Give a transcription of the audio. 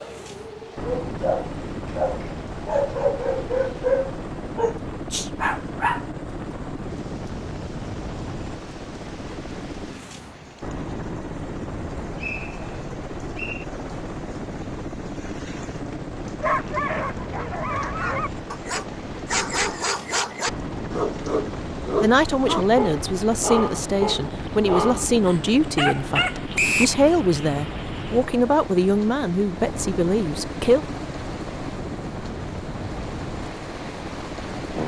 The night on which Leonards was last seen at the station, when he was last seen on duty in fact, Miss Hale was there, walking about with a young man who, Betsy believes, killed.